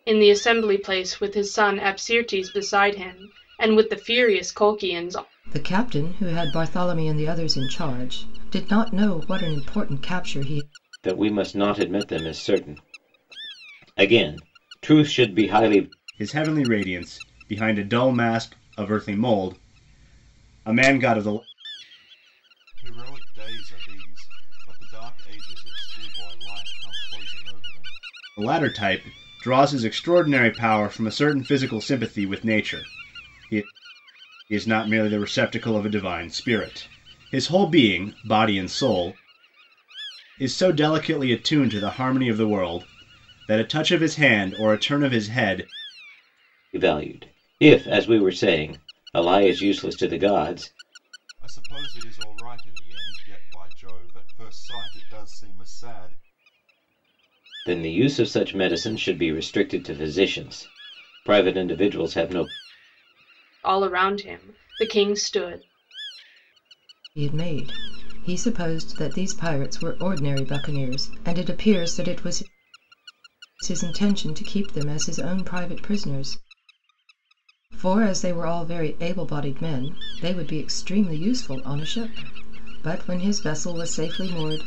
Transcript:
in the assembly place with his son Apsyrtus beside him, and with the furious Colchians. The captain, who had Bartholomew and the others in charge, did not know what an important capture he... That we must not admit them as certain. Again, truth should be highly... His heavenly radiance, behind a dull mask of earthly mold, a man god of the... Heroic days are these, but the dark ages of schoolboy life come closing over them. The latter type draws his extraordinary power from a certain physical sympathy with nature. He is not merely the receptacle of a divine spirit. His whole being, body and soul, is so delicately attuned to the harmony of the world that a touch of his hand or a turn of his head valued. If, as we were saying, a lie is useless to the gods, I suppose it is all right in the end, yet by Jove, at first sight it does seem as sad. Then the use of such medicine should be restricted to physicians. Private individuals have no... All around him, the king stood. He had made. He supposed that these pirates were ordinary buccaneers, and it appears that it was his intention to keep them as his own private prisoners. For, as they were all very able-bodied men, they would be extremely useful on a ship. But when his vessel was safely moored,